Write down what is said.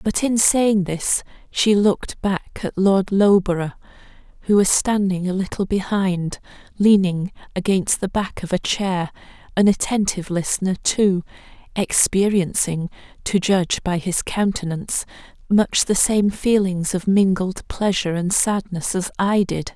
But in saying this, she looked back at Lord Loughborough, who was standing a little behind, leaning against the back of a chair, an attentive listener too, experiencing, to judge by his countenance, much the same feelings of mingled pleasure and sadness as I did.